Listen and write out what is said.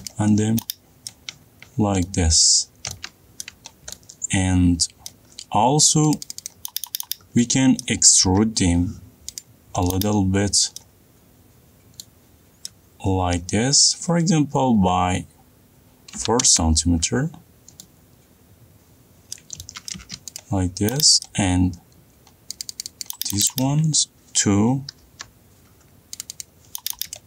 and then like this. And also we can extrude them a little bit like this, for example by 4 centimeters like this, and these ones 2